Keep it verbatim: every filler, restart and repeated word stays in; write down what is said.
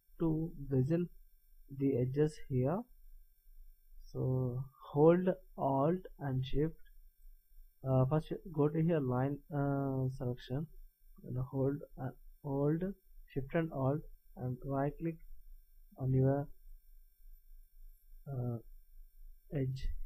to bezel the edges here. So hold Alt and Shift. Uh, first go to here line uh, selection and hold uh, hold Shift and Alt and right click on your uh, edge.